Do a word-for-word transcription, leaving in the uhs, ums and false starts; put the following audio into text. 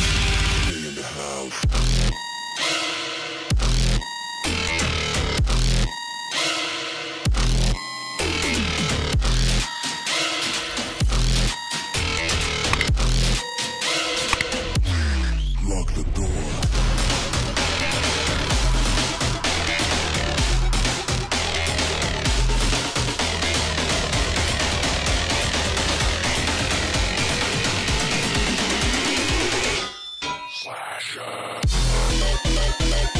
Slasher.